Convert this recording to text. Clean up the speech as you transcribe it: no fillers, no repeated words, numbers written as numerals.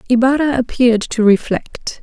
Ibarra appeared to reflect.